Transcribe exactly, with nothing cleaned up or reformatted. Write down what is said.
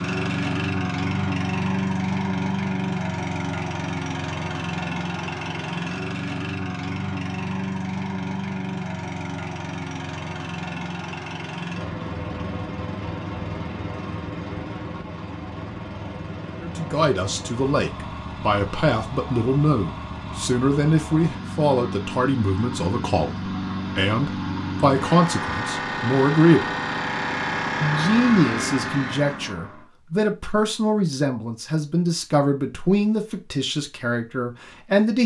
Guide us to the lake by a path but little known, sooner than if we followed the tardy movements of the column, and, by consequence, more agreeable. Genius is conjecture that a personal resemblance has been discovered between the fictitious character and the